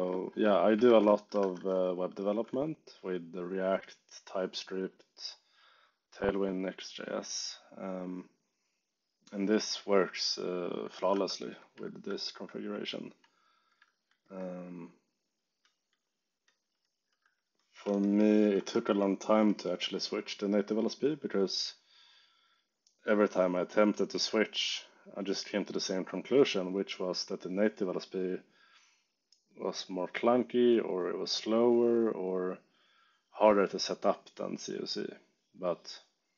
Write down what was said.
So yeah, I do a lot of web development with the React, TypeScript, Tailwind, Next.js, and this works flawlessly with this configuration. For me, it took a long time to actually switch to native LSP because every time I attempted to switch, I just came to the same conclusion, which was that the native LSP was more clunky, or it was slower, or harder to set up than COC. But